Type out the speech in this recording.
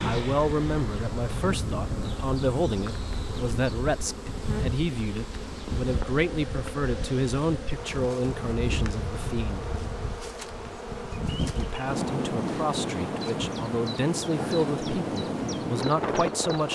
I well remember that my first thought, upon beholding it, was that Retsk, had he viewed it, would have greatly preferred it to his own pictorial incarnations of the fiend. We passed into a cross street which, although densely filled with people, was not quite so much